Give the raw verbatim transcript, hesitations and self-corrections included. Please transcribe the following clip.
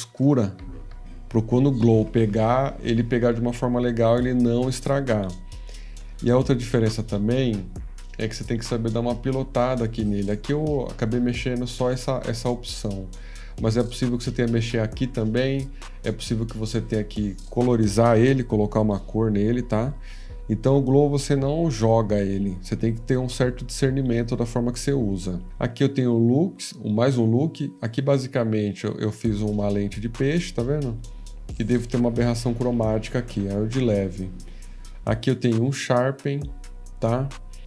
escura para quando o glow pegar, ele pegar de uma forma legal, ele não estragar. E a outra diferença também é que você tem que saber dar uma pilotada aqui nele. Aqui eu acabei mexendo só essa, essa opção, mas é possível que você tenha mexer aqui também, é possível que você tenha que colorizar ele, colocar uma cor nele, tá? Então o glow você não joga ele, você tem que ter um certo discernimento da forma que você usa. Aqui eu tenho looks, mais um look, aqui basicamente eu, eu fiz uma lente de peixe, tá vendo? E devo ter uma aberração cromática aqui, é o de leve. Aqui eu tenho um sharpen, tá?